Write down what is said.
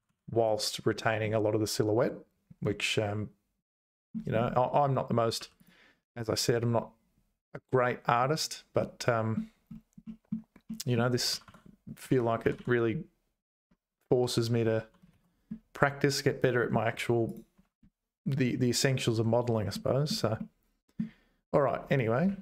whilst retaining a lot of the silhouette, which, you know, I'm not the most, as I said, I'm not a great artist, but, you know, this feel like it really forces me to practice, get better at my actual, the essentials of modeling, I suppose. So, all right, anyway.